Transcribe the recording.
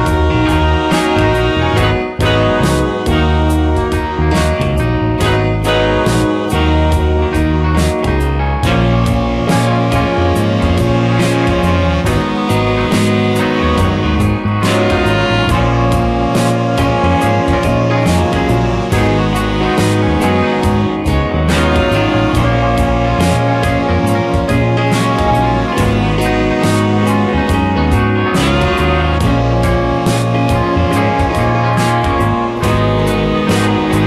(no speech)